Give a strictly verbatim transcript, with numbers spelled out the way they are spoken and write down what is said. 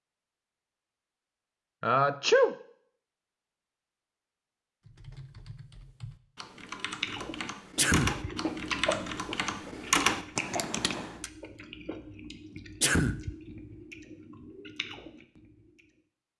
Achoo!